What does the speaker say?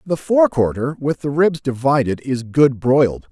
The forequarter with the ribs divided is good broiled.